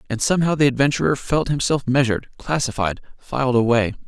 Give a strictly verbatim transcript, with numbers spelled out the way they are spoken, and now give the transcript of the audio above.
and somehow the adventurer felt himself measured, classified, filed away.